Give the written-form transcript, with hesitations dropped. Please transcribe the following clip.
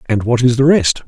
And what is the rest?